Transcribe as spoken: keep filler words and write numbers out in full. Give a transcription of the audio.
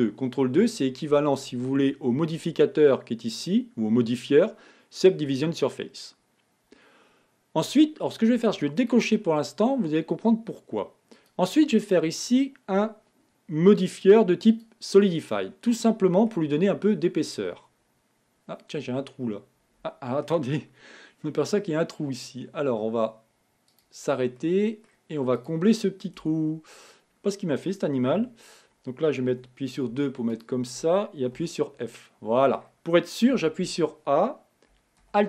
contrôle deux, c'est équivalent, si vous voulez, au modificateur qui est ici, ou au modifieur, Subdivision Surface. Ensuite, alors ce que je vais faire, je vais décocher pour l'instant, vous allez comprendre pourquoi. Ensuite, je vais faire ici un modifieur de type Solidify, tout simplement pour lui donner un peu d'épaisseur. Ah, tiens, j'ai un trou là. Ah, ah attendez, je m'aperçois qu'il y a un trou ici. Alors, on va s'arrêter et on va combler ce petit trou. Pas ce qu'il m'a fait, cet animal. Donc là, je vais mettre, appuyer sur deux pour mettre comme ça et appuyer sur F. Voilà. Pour être sûr, j'appuie sur A, Alt